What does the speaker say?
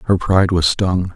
Her pride was stung.